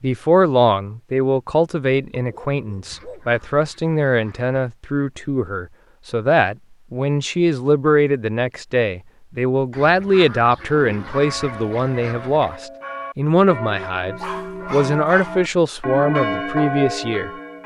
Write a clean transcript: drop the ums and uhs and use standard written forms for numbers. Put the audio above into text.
Before long, they will cultivate an acquaintance by thrusting their antenna through to her, so that, when she is liberated the next day, they will gladly adopt her in place of the one they have lost. In one of my hives was an artificial swarm of the previous year.